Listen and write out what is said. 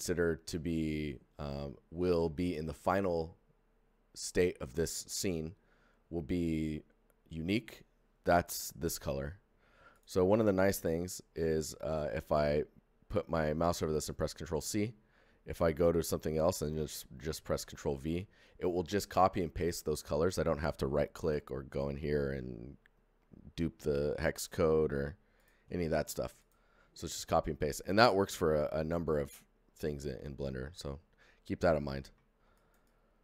consider to be will be in the final state of this scene will be unique. That's this color. So one of the nice things is if I put my mouse over this and press Control C, if I go to something else and just press Control V, it will just copy and paste those colors. I don't have to right click or go in here and dupe the hex code or any of that stuff. So it's just copy and paste, and that works for a number of things in Blender, so keep that in mind.